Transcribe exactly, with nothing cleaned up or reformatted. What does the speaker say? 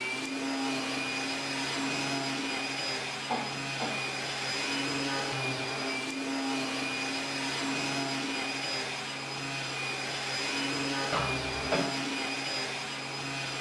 (no speech)